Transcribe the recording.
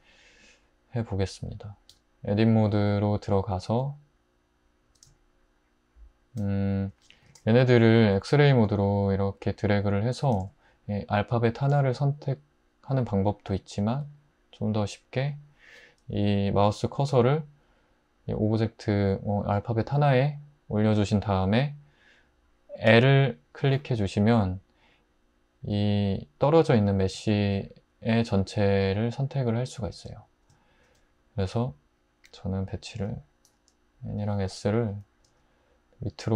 해보겠습니다. 에딧 모드로 들어가서 얘네들을 엑스레이 모드로 이렇게 드래그를 해서 알파벳 하나를 선택하는 방법도 있지만 좀 더 쉽게 이 마우스 커서를 이 오브젝트 알파벳 하나에 올려주신 다음에 L을 클릭해 주시면 이 떨어져 있는 메쉬의 전체를 선택을 할 수가 있어요. 그래서 저는 배치를 N이랑 S를 밑으로